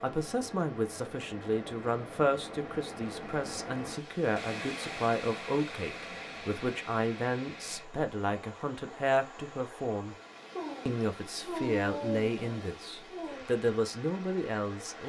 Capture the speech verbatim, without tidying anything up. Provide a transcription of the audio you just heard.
I possess my wits sufficiently to run first to Christie's press and secure a good supply of oatcake, with which I then sped like a hunted hare to her form. The meaning of its fear lay in this, that there was nobody else